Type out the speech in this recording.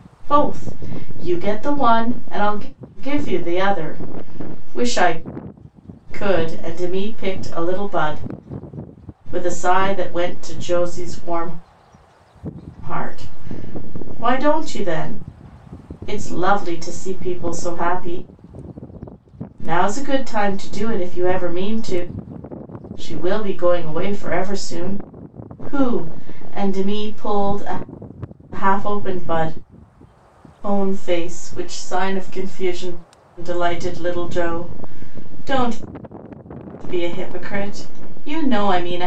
Both. You get the one, and I'll give you the other. Wish I could, and Demi picked a little bud, with a sigh that went to Josie's warm heart. Why don't you then? It's lovely to see people so happy. Now's a good time to do it if you ever mean to. She will be going away forever soon. Who? And Demi pulled a half-opened bud. Own face, which sign of confusion delighted little Joe. Don't be a hypocrite. You know I mean